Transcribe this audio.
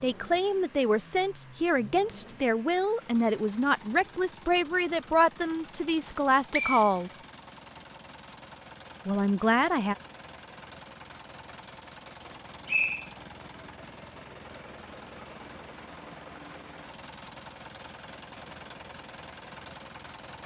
They claim that they were sent here against their will and that it was not reckless bravery that brought them to these scholastic halls. Well, I'm glad I have...